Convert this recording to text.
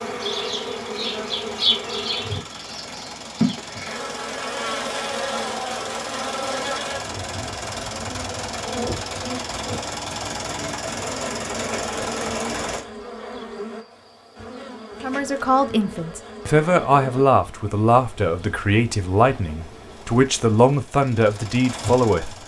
Cameras are called infants. If ever I have laughed with the laughter of the creative lightning, to which the long thunder of the deed followeth,